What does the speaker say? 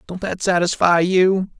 Don't that satisfy you?